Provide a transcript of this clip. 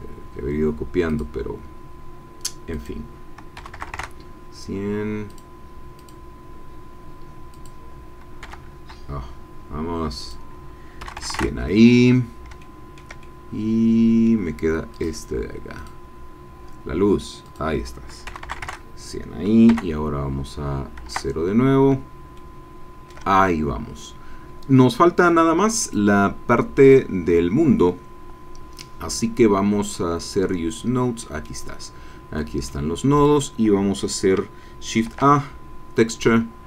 que haber ido copiando, pero en fin. 100. Vamos. 100 ahí. Y me queda este de acá. La luz. Ahí estás. 100 ahí. Y ahora vamos a 0 de nuevo. Ahí vamos. Nos falta nada más la parte del mundo. Así que vamos a hacer Use Nodes. Aquí estás. Aquí están los nodos. Y vamos a hacer Shift A, Texture,